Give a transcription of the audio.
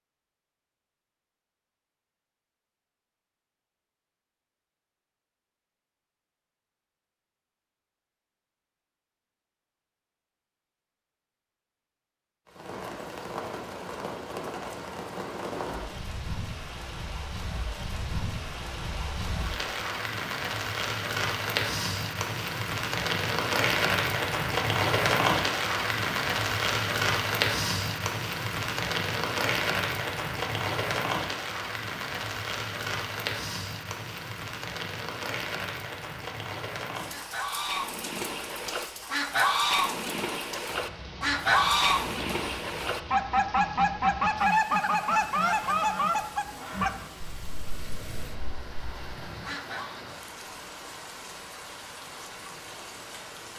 (no speech)